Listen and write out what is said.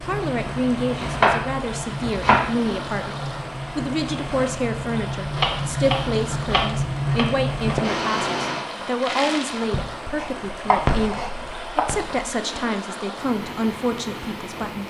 parlor at Green Gables was a rather severe and gloomy apartment, with rigid horsehair furniture, stiff lace curtains, and white antimacassars that were always laid at a perfectly correct angle, except at such times as they clung to unfortunate people's buttons.